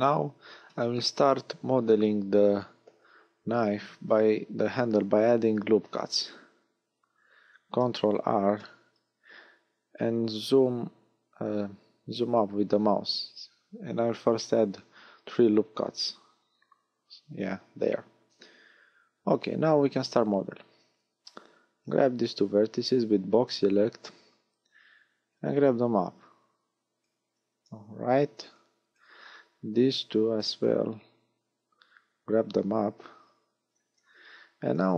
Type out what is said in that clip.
Now I will start modeling the knife by the handle by adding loop cuts. Ctrl R and zoom up with the mouse, and I'll first add 3 loop cuts. Yeah, there. Okay, now we can start model. Grab these 2 vertices with box select and grab them up. Alright, these 2 as well, grab them up, and now